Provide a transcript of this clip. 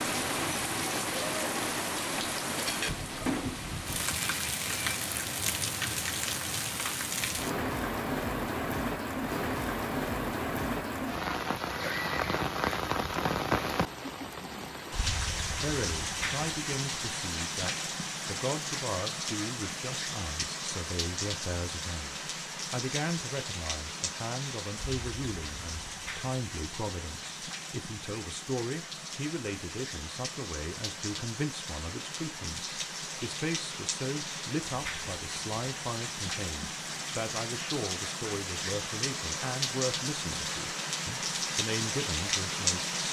Verily, pride begins to see that the gods of art see with just eyes survey the affairs of men. I began to recognise the hand of an overruling and kindly providence. If he told a story, he related it in such a way as to convince one of its truthiness. His face was so lit up by the sly fun it contained, that I was sure the story was worth relating and worth listening to. The name given to its most